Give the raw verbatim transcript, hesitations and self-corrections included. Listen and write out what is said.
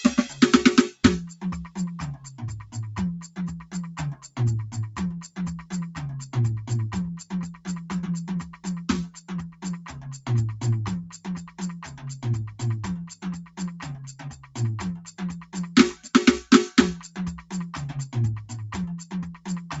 (no speech)